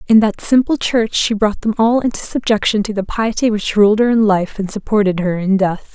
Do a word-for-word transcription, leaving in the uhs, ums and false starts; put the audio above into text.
In that simple church, she brought them all into subjection to the piety which ruled her in life and supported her in death.